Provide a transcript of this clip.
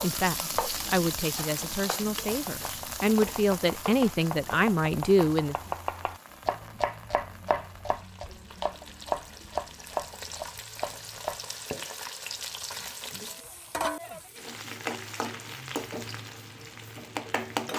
In fact, I would take it as a personal favor and would feel that anything that I might do in the